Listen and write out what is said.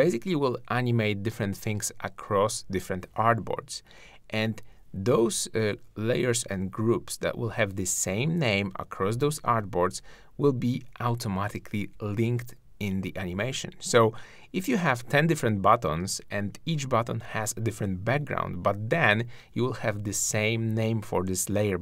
Basically, we'll animate different things across different artboards. And those layers and groups that will have the same name across those artboards will be automatically linked in the animation. So if you have 10 different buttons and each button has a different background, but then you will have the same name for this layer